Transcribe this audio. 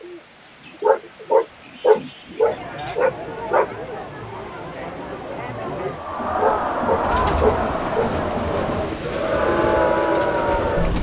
(no speech)